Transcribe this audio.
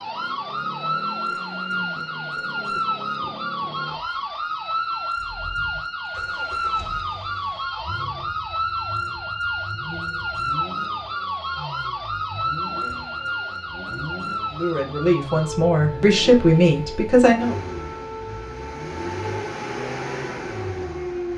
Lurid relief once more. Every ship we meet, because I know